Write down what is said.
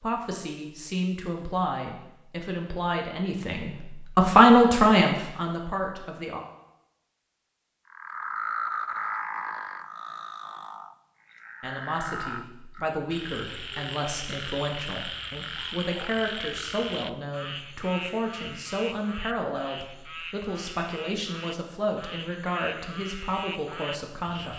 Prophecy seemed to imply, if it implied anything, a final triumph on the part of the author. Animosity by the weaker and less influential, with a character so well known to a fortune so unparalleled, little speculation was afloat in regard to his probable course of conduct.